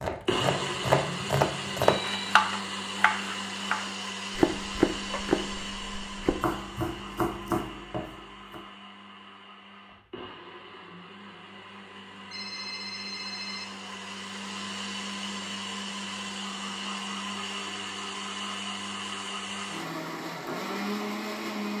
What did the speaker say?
(no speech)